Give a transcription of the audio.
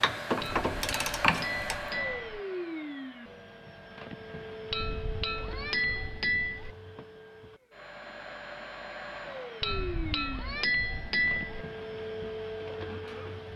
(no speech)